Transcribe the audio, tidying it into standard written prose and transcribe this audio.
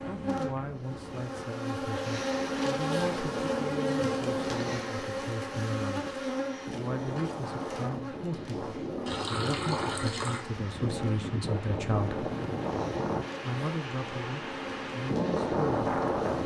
I don't know why one slide 7 station would be more particularly associated with the taste than another, though I believe this would apply with most people, reluctant to question to the associations of their childhood. My mother dropped a week and almost